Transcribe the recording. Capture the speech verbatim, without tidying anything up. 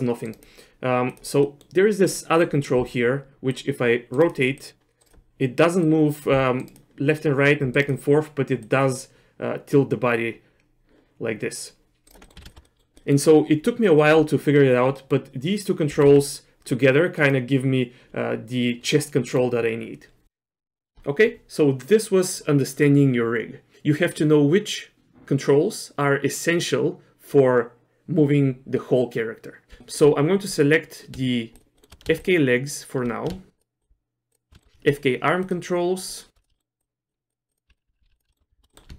nothing. Um, so there is this other control here, which if I rotate, it doesn't move um, left and right and back and forth, but it does uh, tilt the body like this. And so it took me a while to figure it out, but these two controls together kind of give me uh, the chest control that I need. Okay, so this was understanding your rig. You have to know which controls are essential for moving the whole character. So I'm going to select the F K legs for now, F K arm controls,